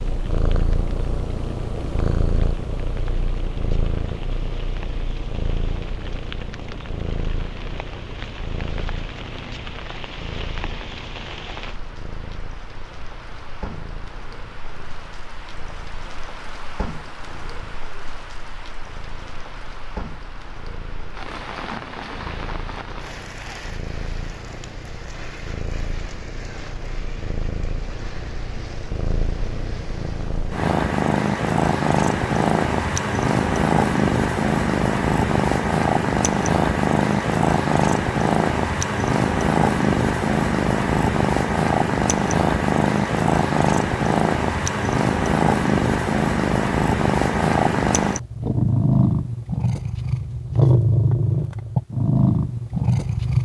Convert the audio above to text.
(no speech)